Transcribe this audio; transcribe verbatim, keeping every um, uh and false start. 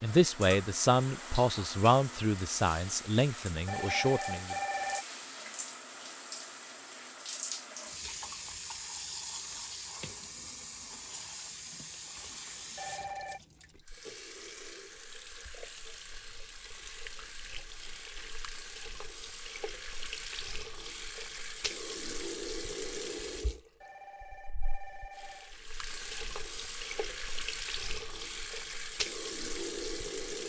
In this way, the sun passes round through the signs, lengthening or shortening the